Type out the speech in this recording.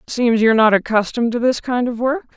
Seems you're not accustomed to this kind of work.